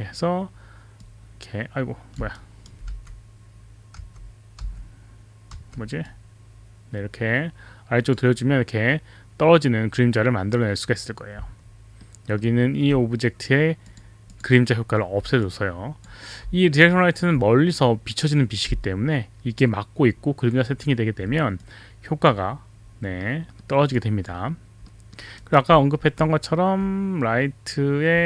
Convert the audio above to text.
해서 이렇게 아이고 뭐지? 네, 이렇게 아래쪽 들어주면 이렇게 떨어지는 그림자를 만들어낼 수가 있을 거예요. 여기는 이 오브젝트의 그림자 효과를 없애줘서요. 이 디렉션 라이트는 멀리서 비춰지는 빛이기 때문에 이게 막고 있고 그림자 세팅이 되게 되면 효과가 떨어지게 됩니다. 그리고 아까 언급했던 것처럼 라이트의